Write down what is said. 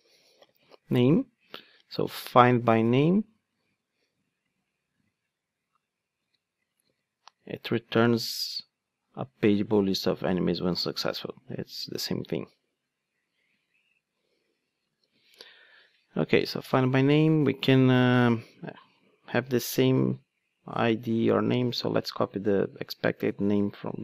name. So find by name. It returns a pageable list of enemies when successful. It's the same thing. Okay, so find by name, we can have the same ID or name, so let's copy the expected name from